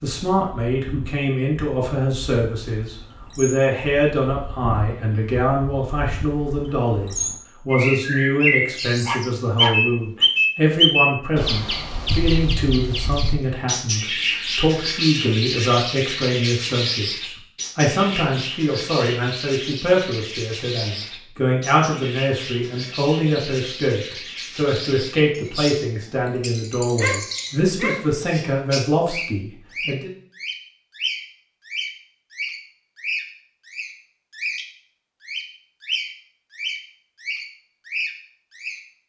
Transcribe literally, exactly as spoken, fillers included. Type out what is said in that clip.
The smart maid who came in to offer her services, with her hair done up high and a gown more fashionable than Dolly's, was as new and expensive as the whole room. Everyone present, feeling too that something had happened, talked eagerly about extraneous subjects. "I sometimes feel sorry I'm so superfluous here," said Anna, going out of the nursery and holding up her skirt so as to escape the plaything standing in the doorway. This was Vasenka Veslovsky, a